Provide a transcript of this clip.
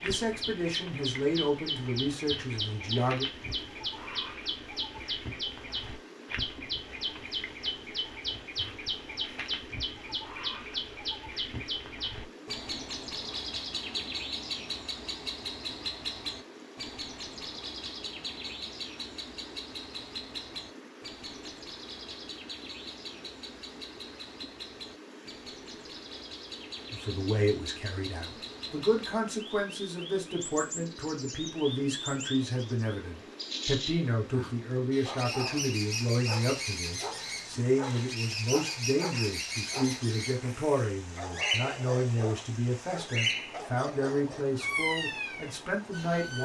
This expedition has laid open to the researchers of the geography. For the way it was carried out. The good consequences of this deportment toward the people of these countries have been evident. Peppino took the earliest opportunity of blowing me up for this, saying that it was most dangerous to speak with a detratore in the room. Not knowing there was to be a festa, found every place full, and spent the night